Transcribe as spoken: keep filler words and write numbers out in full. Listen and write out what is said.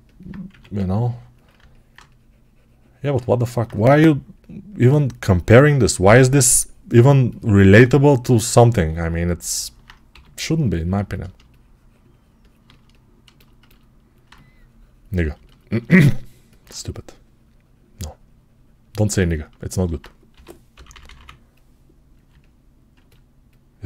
you know. Yeah, but what the fuck? Why are you even comparing this? Why is this even relatable to something? I mean, it's shouldn't be, in my opinion. Nigga. Stupid. No. Don't say nigga. It's not good.